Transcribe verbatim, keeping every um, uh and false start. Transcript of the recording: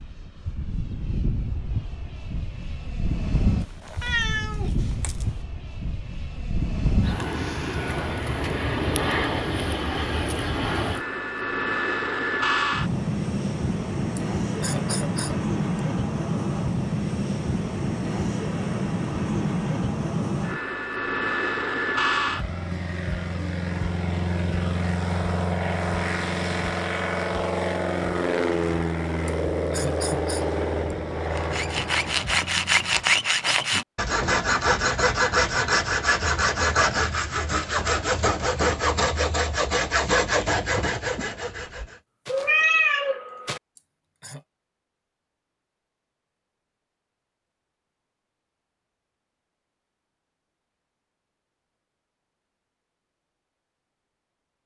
(no speech)